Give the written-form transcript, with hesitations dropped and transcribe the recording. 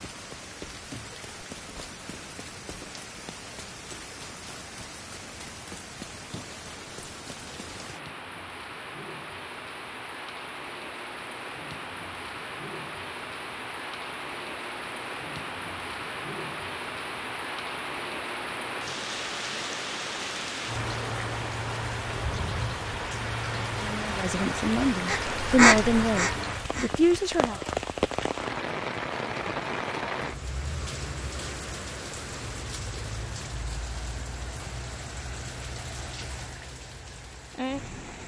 Residents in London, the Northern Road, refuses her help.